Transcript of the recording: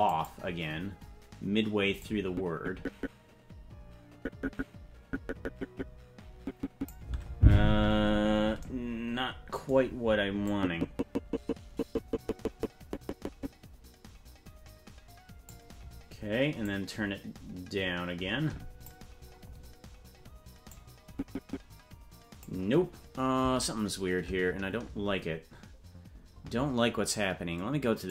off again midway through the word. Not quite what I'm wanting. Okay, and then turn it down again. Nope. Something's weird here, and I don't like it. Don't like what's happening. Let me go to